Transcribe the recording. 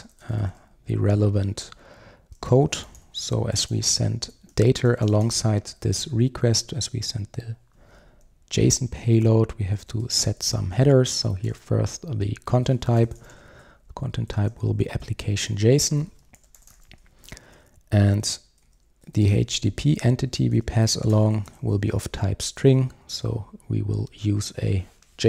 the relevant code. So as we send data alongside this request, as we send the JSON payload, we have to set some headers. So here first the content type. Content type will be application JSON. And the HTTP entity we pass along will be of type string. So we will use a